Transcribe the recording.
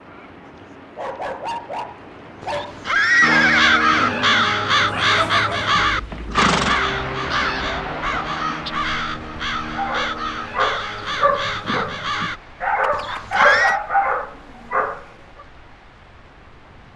(no speech)